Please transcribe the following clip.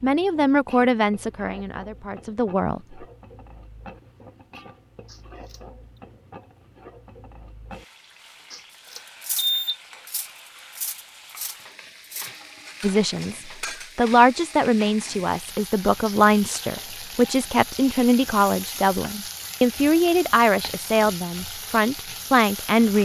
Many of them record events occurring in other parts of the world. Positions. The largest that remains to us is the Book of Leinster, which is kept in Trinity College, Dublin. Infuriated Irish assailed them, front, flank, and rear.